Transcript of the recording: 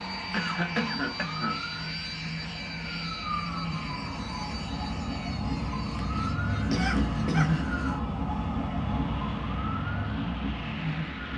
(no speech)